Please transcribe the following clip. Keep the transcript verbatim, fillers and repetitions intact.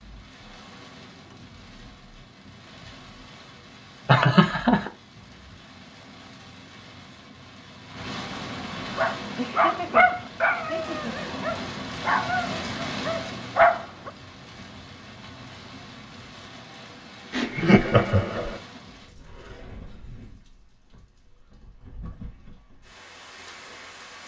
(no speech)